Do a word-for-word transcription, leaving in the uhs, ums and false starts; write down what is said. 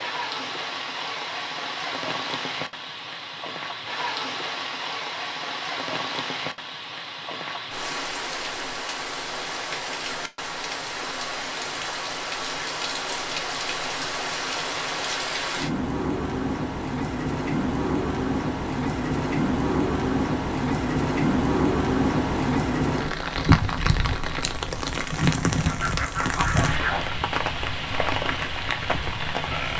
(no speech)